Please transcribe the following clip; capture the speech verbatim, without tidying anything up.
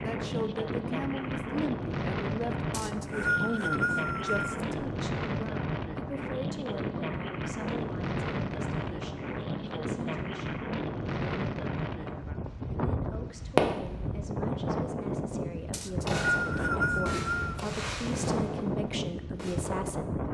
that showed that the camel was limping and the left hind foot only just touched the ground. I prefer to work along several lines of investigation and concentration, and then Oakes told him as much as was necessary of the events of the night before, all the keys to the conviction of the assassin.